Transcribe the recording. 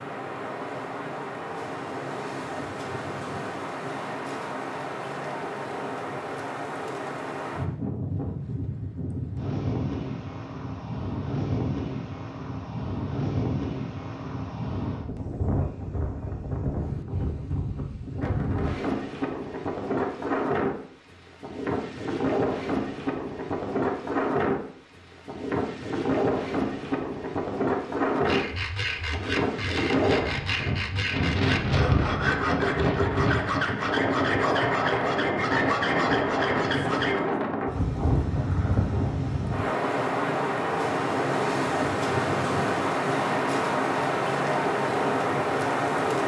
(no speech)